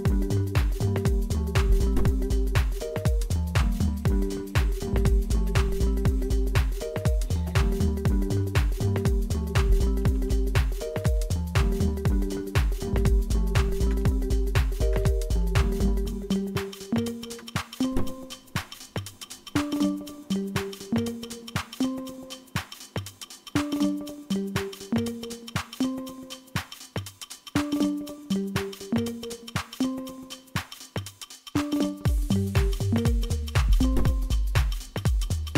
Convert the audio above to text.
(no speech)